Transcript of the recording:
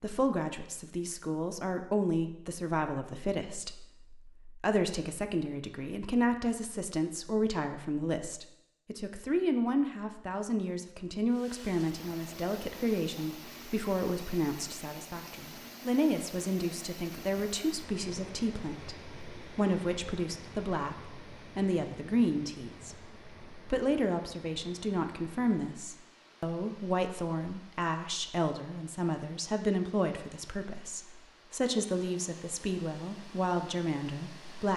The full graduates of these schools are only the survival of the fittest. Others take a secondary degree and can act as assistants or retire from the list. It took 3,500 years of continual experimenting on this delicate creation before it was pronounced satisfactory. Linnaeus was induced to think that there were 2 species of tea plant, one of which produced the black and the other the green teas. But later observations do not confirm this, though whitethorn, ash, elder, and some others have been employed for this purpose, such as the leaves of the speedwell, wild germander,